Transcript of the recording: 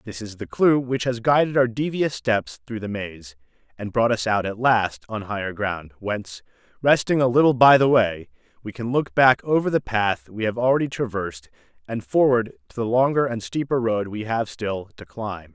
This is the clue which has guided our devious steps through the maze, and brought us out at last on higher ground, whence, resting a little by the way, we can look back over the path we have already traversed and forward to the longer and steeper road we have still to climb.